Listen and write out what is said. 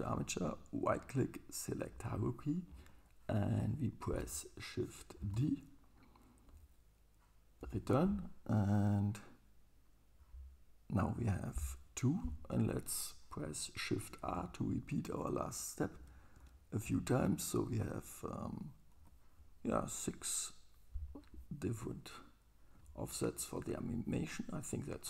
Armature, right click, select hierarchy, and we press Shift D, return, and now we have 2, and let's press Shift R to repeat our last step a few times. So we have 6 different offsets for the animation. I think that's